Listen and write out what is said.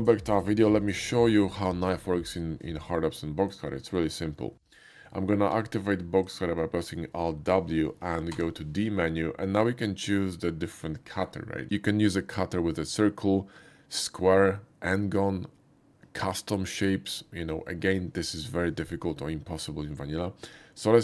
Back to our video, let me show you how knife works in Hardapps and Boxcar. It's really simple. I'm gonna activate Boxcar by pressing Alt W and go to D menu, and now we can choose the different cutter, right? You can use a cutter with a circle, square, end-gun, custom shapes. You know, again, this is very difficult or impossible in vanilla. So let's